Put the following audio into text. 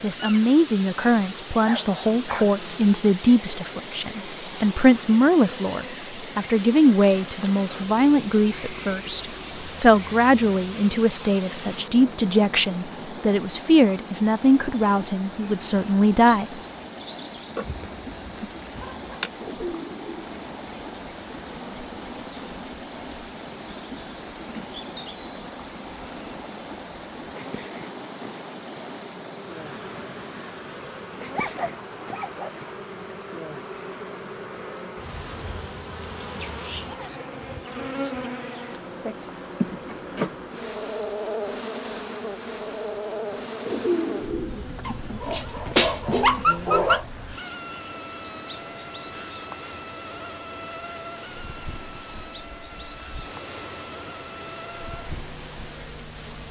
This amazing occurrence plunged the whole court into the deepest affliction, and Prince Mirliflor, after giving way to the most violent grief at first, fell gradually into a state of such deep dejection that it was feared if nothing could rouse him he would certainly die.